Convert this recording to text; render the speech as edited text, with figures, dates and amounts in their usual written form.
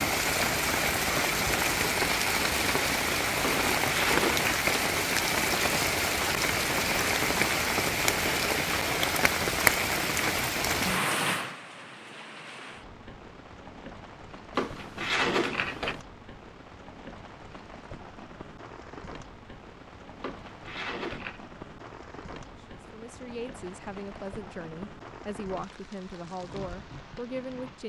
Yates is having a pleasant journey, as he walked with him to the hall door, were given with